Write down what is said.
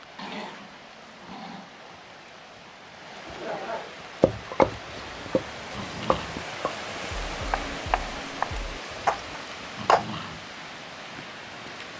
(no speech)